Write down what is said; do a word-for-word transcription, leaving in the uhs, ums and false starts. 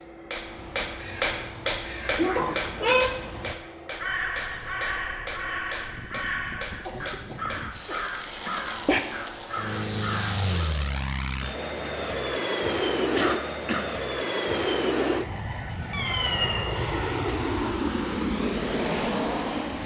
(no speech)